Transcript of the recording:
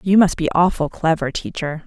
You must be awful clever, teacher.